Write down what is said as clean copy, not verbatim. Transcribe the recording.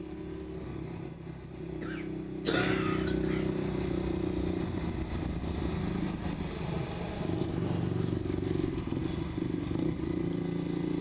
(no speech)